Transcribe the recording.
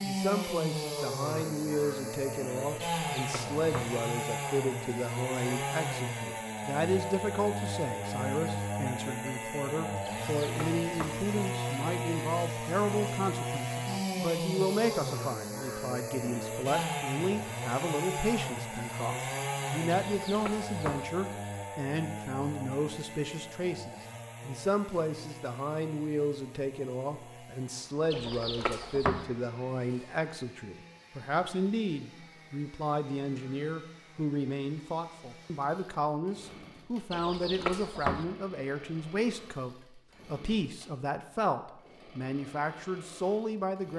In some places, the hind wheels are taken off and sledge runners are fitted to the hind axle. That is difficult to say, Cyrus, answered the reporter, for any imprudence might involve terrible consequences. But he will make us a fire, replied Gideon Spilett. Only have a little patience, Pencroft. He met with no misadventure and found no suspicious traces. In some places, the hind wheels are taken off and sledge runners are fitted to the hind axle tree. Perhaps indeed, replied the engineer, who remained thoughtful. By the colonists, who found that it was a fragment of Ayrton's waistcoat, a piece of that felt manufactured solely by the